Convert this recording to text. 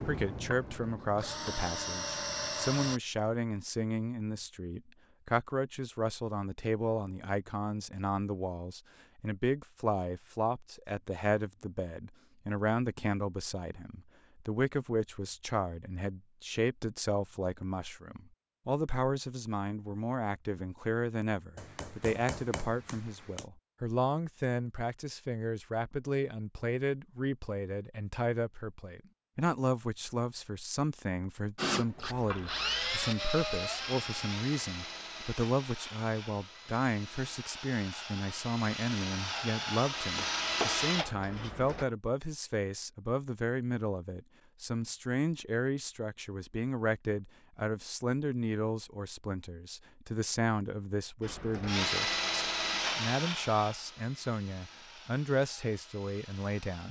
Cricket chirped from across the passage. Someone was shouting and singing in the street. Cockroaches rustled on the table, on the icons, and on the walls, and a big fly flopped at the head of the bed and around the candle beside him, the wick of which was charred and had shaped itself like a mushroom. All the powers of his mind were more active and clearer than ever, but they acted apart from his will. Her long, thin, practiced fingers rapidly unplaited, replaited, and tied up her plate. And not love which loves for something, for some quality, for some purpose, or for some reason, but the love which I, while dying, first experienced when I saw my enemy and yet loved him. At the same time, he felt that above his face, above the very middle of it, some strange, airy structure was being erected out of slender needles or splinters, to the sound of this whispered music. Madame Schoss and Sónya undressed hastily and lay down.